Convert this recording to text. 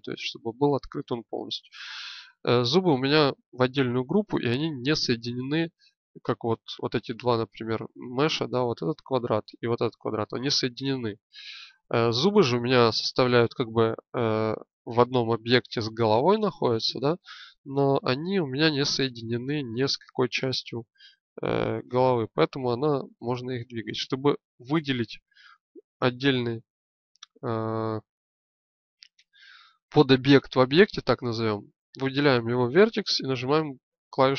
То есть, чтобы был открыт он полностью. Зубы у меня в отдельную группу, и они не соединены, как вот эти два, например, меша, да, вот этот квадрат и вот этот квадрат, они соединены. Зубы же у меня составляют как бы в одном объекте с головой находятся, да, но они у меня не соединены ни с какой частью головы, поэтому можно их двигать. Чтобы выделить отдельный подобъект в объекте, так назовем, выделяем его вертекс и нажимаем клавишу